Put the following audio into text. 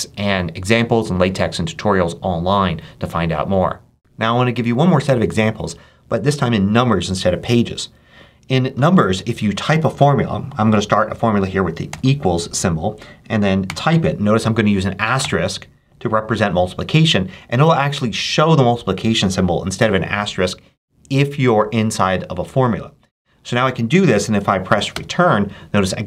and examples and latex and tutorials online to find out more. Now I want to give you one more set of examples, but this time in numbers instead of pages. In numbers, if you type a formula, I'm going to start a formula here with the equals symbol and then type it. Notice I'm going to use an asterisk to represent multiplication, and it will actually show the multiplication symbol instead of an asterisk if you're inside of a formula. So now I can do this, and if I press return, notice I